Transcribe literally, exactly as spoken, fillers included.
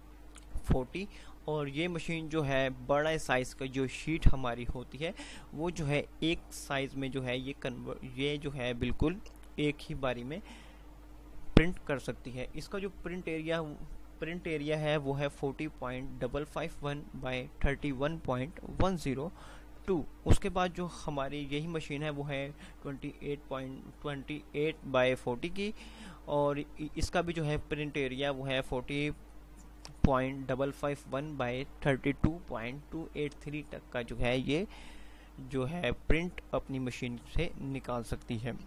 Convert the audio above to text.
Forty. और ये machine जो है बड़ा साइज़ का जो शीट हमारी होती है वो जो है एक साइज़ में जो है ये कन्वर्ट ये जो है बिल्कुल एक ही बारी में प्रिंट कर सकती है। इसका जो प्रिंट एरिया प्रिंट एरिया है वो है forty point five five one by thirty one point one zero two. उसके बाद जो हमारी यही मशीन है वो है twenty eight point twenty eight by forty की, और इसका भी जो है प्रिंट एरिया वो है forty point five five one by thirty two point two eight three तक का जो है ये जो है प्रिंट अपनी मशीन से निकाल सकती है।